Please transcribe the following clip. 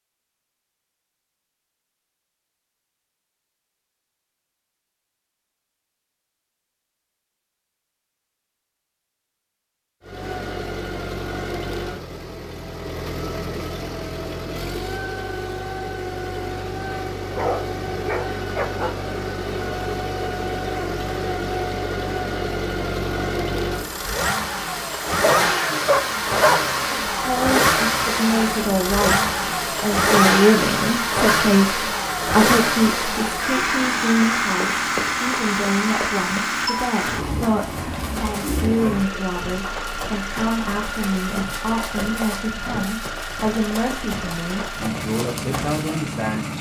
I will keep discreetly being told, even though not once today. Lord, thank you, brothers, and come after me as often as you can, as a mercy to me. Lord, take down these bags.